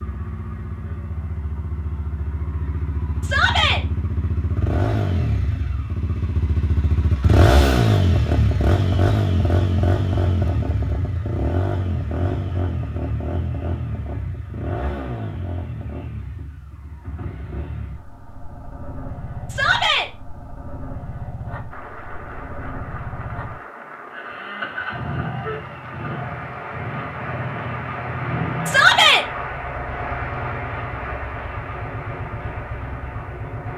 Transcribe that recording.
Stop it!